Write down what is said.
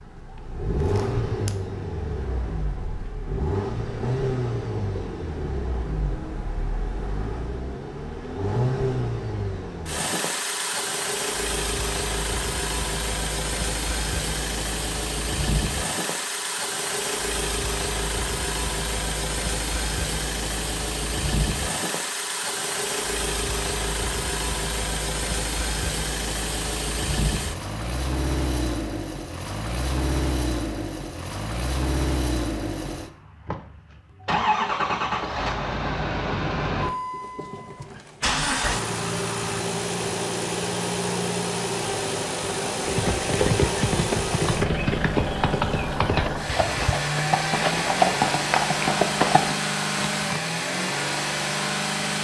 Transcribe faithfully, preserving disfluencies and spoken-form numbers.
(no speech)